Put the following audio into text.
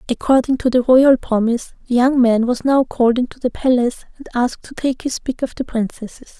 According to the royal promise, the young man was now called into the palace and asked to take his pick of the princesses.